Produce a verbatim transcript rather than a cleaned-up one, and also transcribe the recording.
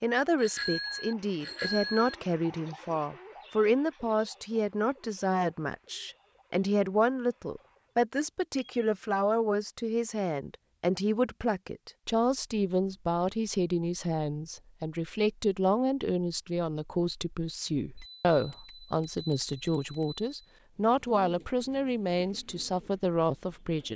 In other respects, indeed, it had not carried him far, for in the past he had not desired much, and he had won little, but this particular flower was to his hand, and he would pluck it. Charles Stevens bowed his head in his hands, and reflected long and earnestly on the course to pursue. "No," answered Mister George Waters, "not while a prisoner remains to suffer the wrath of prejudice.